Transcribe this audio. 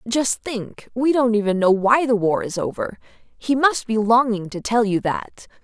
Just think, we don't even know why the war is over. He must be longing to tell you that.